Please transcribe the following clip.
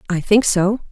I think so.